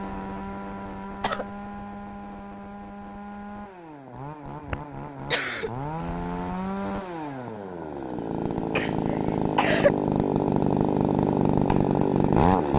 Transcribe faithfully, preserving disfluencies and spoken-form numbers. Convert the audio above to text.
(no speech)